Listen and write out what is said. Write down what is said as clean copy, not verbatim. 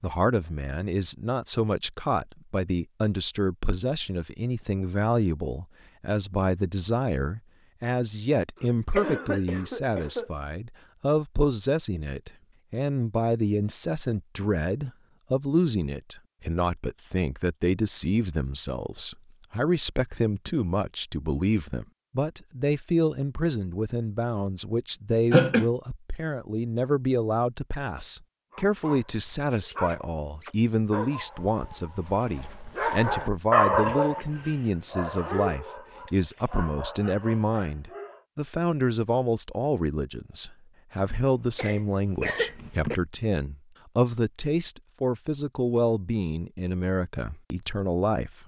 The heart of man is not so much caught by the undisturbed possession of anything valuable as by the desire, as yet imperfectly satisfied, of possessing it, and by the incessant dread of losing it. I cannot but think that they deceive themselves. I respect them too much to believe them. But they feel imprisoned within bounds which they will apparently never be allowed to pass. Carefully to satisfy all, even the least wants of the body, and to provide the little conveniences of life, is uppermost in every mind. The founders of almost all religions have held the same language. Chapter 10 of the taste for physical well-being in America, eternal life.